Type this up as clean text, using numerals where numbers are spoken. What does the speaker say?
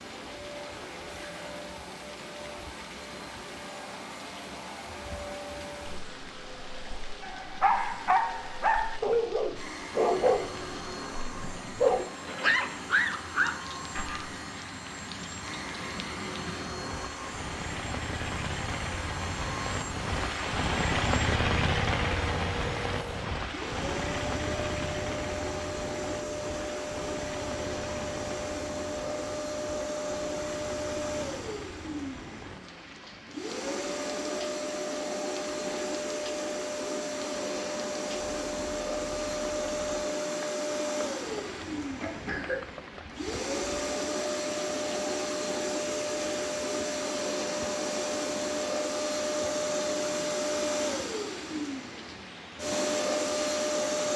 (no speech)